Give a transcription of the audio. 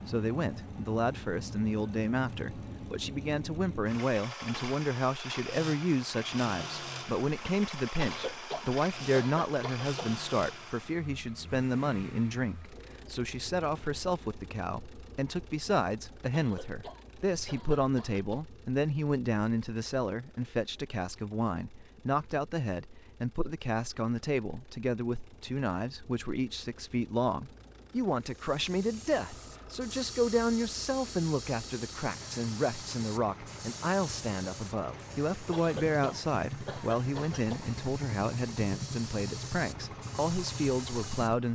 So they went, the lad first and the old dame after, but she began to whimper and wail, and to wonder how she should ever use such knives. But when it came to the pinch, the wife dared not let her husband start, for fear he should spend the money in drink. So she set off herself with the cow, and took besides a hen with her. This he put on the table, and then he went down into the cellar and fetched a cask of wine, knocked out the head, and put the cask on the table, together with 2 knives, which were each 6 feet long. "You want to crush me to death, so just go down yourself and look after the cracks and rifts in the rock, and I'll stand up above." He left the white bear outside, while he went in and told her how it had danced and played its pranks. All his fields were ploughed and